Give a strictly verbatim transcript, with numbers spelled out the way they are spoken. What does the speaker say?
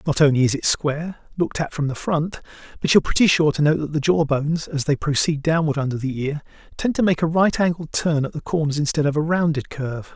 Not only is it square, looked at from the front, but you're pretty sure to note that the jawbones, as they proceed downward under the ear, tend to make a right-angled turn at the corners instead of a rounded curve.